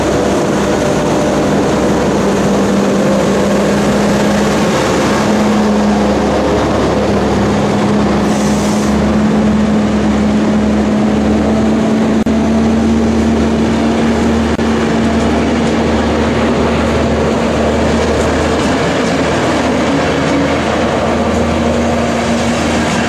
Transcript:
(no speech)